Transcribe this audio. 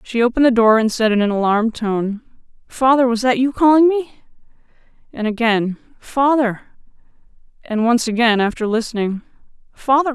She opened the door and said in an alarmed tone, "Father, was that you calling me?" And again, "Father." And once again, after listening, "Father,